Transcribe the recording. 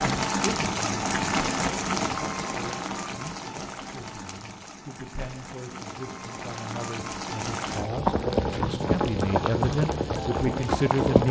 This can be made evident if we consider the